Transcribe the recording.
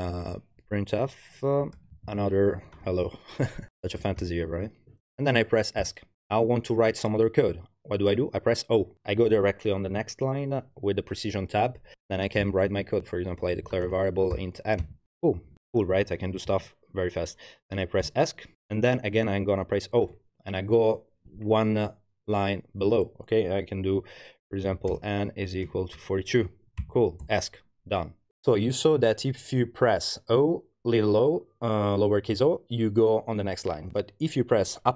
printf another hello. Such a fantasy here, right? And then I press ESC. I want to write some other code. What do? I press O. I go directly on the next line with the precision tab. Then I can write my code. For example, I declare a variable int n. Oh, cool, right? I can do stuff very fast. Then I press ESC. And then again, I'm gonna press O. And I go one line below. Okay, I can do, for example, n is equal to 42. Cool, ESC, done. So you saw that if you press O, little o, lowercase o, you go on the next line. But if you press up